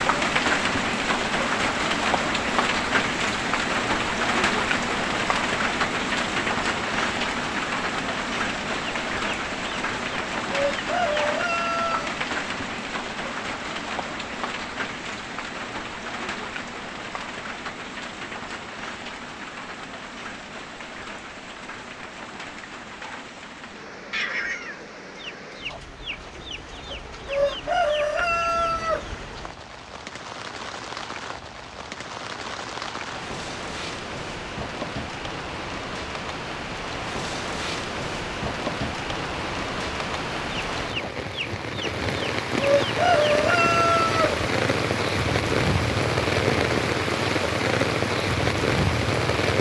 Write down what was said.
(no speech)